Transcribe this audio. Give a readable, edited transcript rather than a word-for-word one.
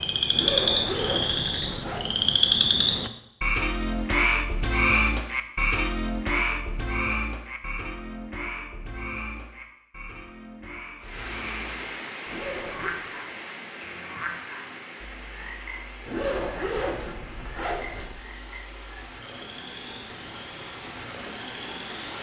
(no speech)